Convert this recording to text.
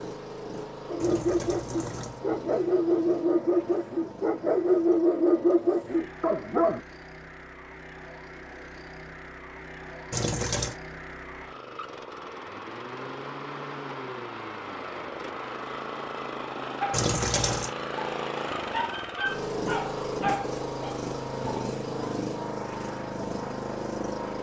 (no speech)